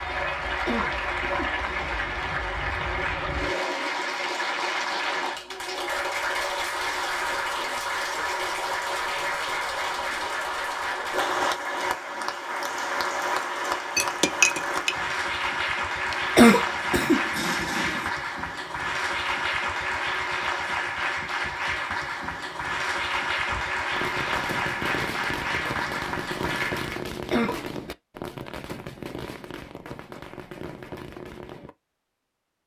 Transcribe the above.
(no speech)